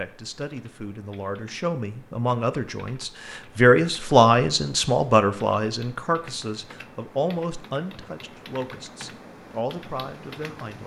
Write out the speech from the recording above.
To study the food in the larder show me, among other joints, various flies and small butterflies and carcasses of almost untouched locusts, all deprived of their hind